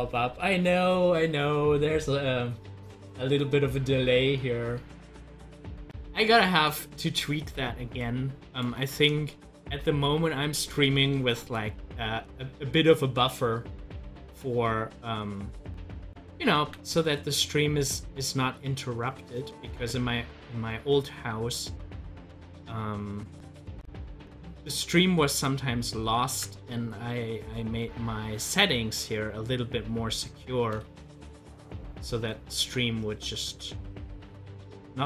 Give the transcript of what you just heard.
Up. I know. There's a little bit of a delay here. I gotta have to tweak that again. I think at the moment I'm streaming with like a bit of a buffer for you know, so that the stream is not interrupted, because in my old house the stream was sometimes lost, and I made my settings here a little bit more secure so that the stream would just